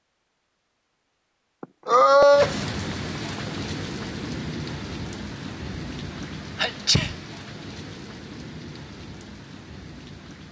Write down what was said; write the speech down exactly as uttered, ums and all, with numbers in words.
Uh.